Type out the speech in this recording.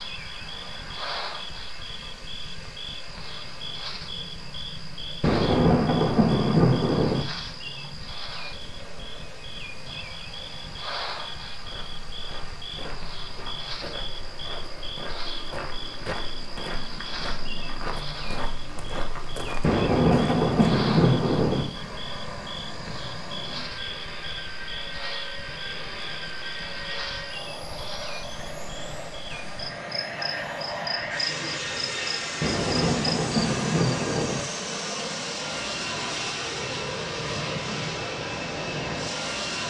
(no speech)